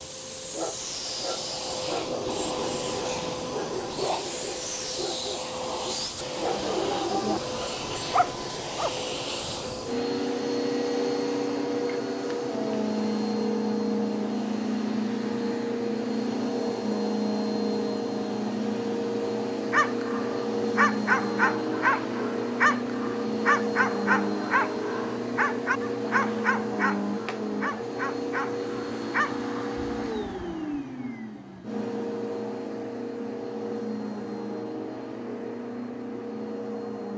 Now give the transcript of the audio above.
(no speech)